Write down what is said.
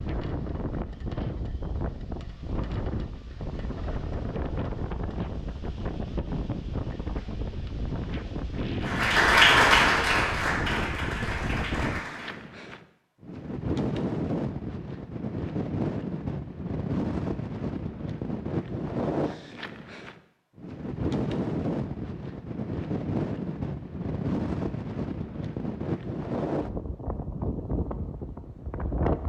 (no speech)